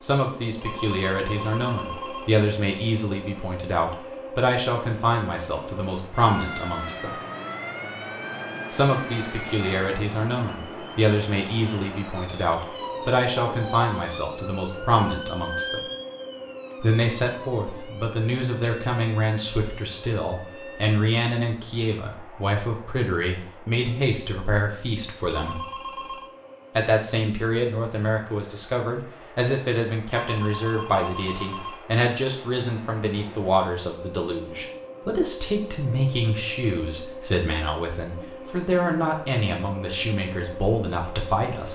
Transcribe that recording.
Some of these peculiarities are known, the others may easily be pointed out, but I shall confine myself to the most prominent amongst them. Some of these peculiarities are known, the others may easily be pointed out, but I shall confine myself to the most prominent amongst them. Then they set forth, but the news of their coming ran swifter still, and Rhiannon and Kieva, wife of Pryderi, made haste to prepare a feast for them. At that same period North America was discovered, as if it had been kept in reserve by the deity, and had just risen from beneath the waters of the deluge. "Let us take to making shoes," said Manawyddan, "for there are not any among the shoemakers bold enough to fight us."